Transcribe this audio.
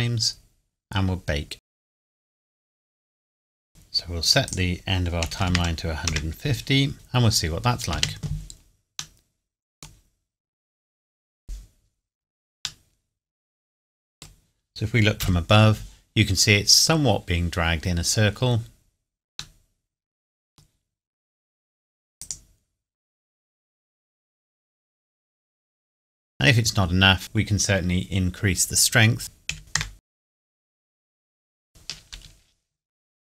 and we'll bake. So we'll set the end of our timeline to 150 and we'll see what that's like. So if we look from above, you can see it's somewhat being dragged in a circle. And if it's not enough, we can certainly increase the strength.